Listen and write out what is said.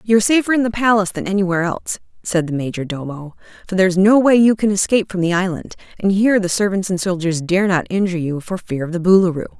"You're safer in the palace than anywhere else," said the major domo, "for there's no way you can escape from the island, and here the servants and soldiers dare not injure you for fear of the Boolooroo."